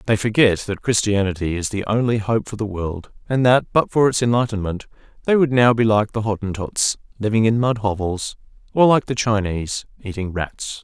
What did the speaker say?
They forget that Christianity is the only hope for the world, and that, but for its enlightenment, they would now be like the Hottentots, living in mud hovels, or like the Chinese, eating rats.